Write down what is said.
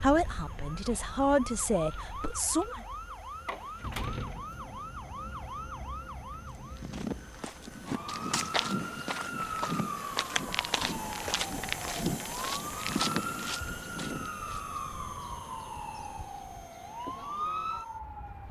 How it happened, it is hard to say, but somehow...